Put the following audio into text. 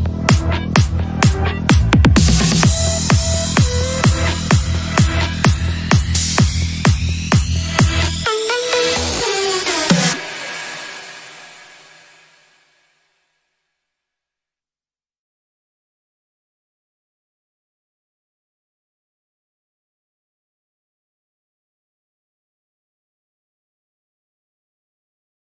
(no speech)